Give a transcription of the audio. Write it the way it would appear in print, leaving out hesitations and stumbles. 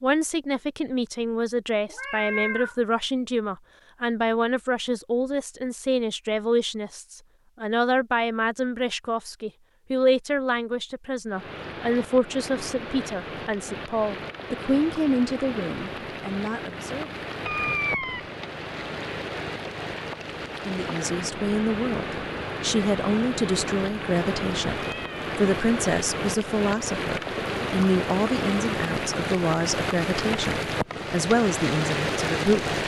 One significant meeting was addressed by a member of the Russian Duma and by one of Russia's oldest and sanest revolutionists, another by Madame Breshkovsky, who later languished a prisoner in the fortress of St. Peter and St. Paul. The Queen came into the room and not observed it. In the easiest way in the world, she had only to destroy gravitation, for the princess was a philosopher and knew all the ins and outs of the laws of gravitation, as well as the ins and outs of it.